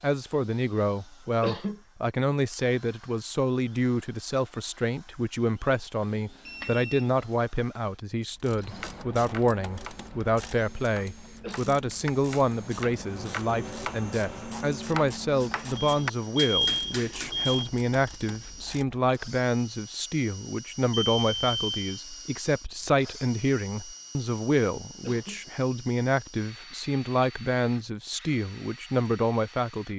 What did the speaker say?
As for the negro, well, I can only say that it was solely due to the self-restraint which you impressed on me that I did not wipe him out as he stood, without warning, without fair play, without a single one of the graces of life and death. As for myself, the bonds of will which held me inactive seemed like bands of steel which numbered all my faculties, except sight and hearing. Bands of will which held me inactive seemed like bands of steel which numbered all my faculties.